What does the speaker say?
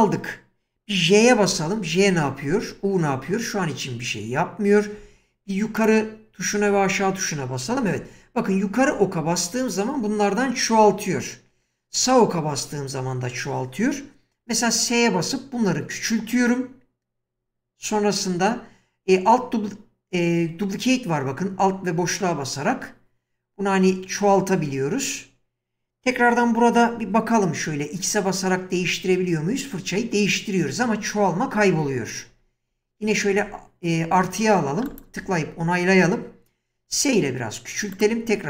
aldık. J'ye basalım. J ne yapıyor? U ne yapıyor? Şu an için bir şey yapmıyor. Bir yukarı tuşuna ve aşağı tuşuna basalım. Evet. Bakın yukarı oka bastığım zaman bunlardan çoğaltıyor. Sağ oka bastığım zaman da çoğaltıyor. Mesela S'ye basıp bunları küçültüyorum. Sonrasında alt duplicate var bakın. Alt ve boşluğa basarak bunu hani çoğaltabiliyoruz. Tekrardan burada bir bakalım şöyle. X'e basarak değiştirebiliyor muyuz? Fırçayı değiştiriyoruz ama çoğalma kayboluyor. Yine şöyle artıya alalım. Tıklayıp onaylayalım. S ile biraz küçültelim. Tekrar